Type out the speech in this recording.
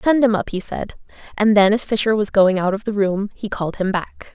"Send him up," he said. And then as Fisher was going out of the room, he called him back.